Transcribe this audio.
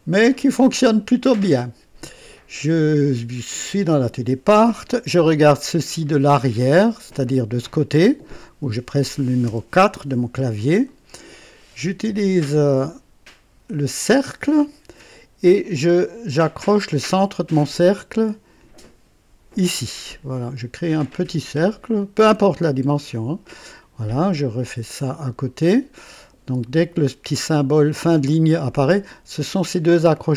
mais qui fonctionne plutôt bien. Je suis dans la télépart, je regarde ceci de l'arrière, c'est-à-dire de ce côté, où je presse le numéro 4 de mon clavier. J'utilise le cercle et j'accroche le centre de mon cercle ici. Voilà, je crée un petit cercle, peu importe la dimension. Hein. Voilà, je refais ça à côté. Donc dès que le petit symbole fin de ligne apparaît, ce sont ces deux accrochages.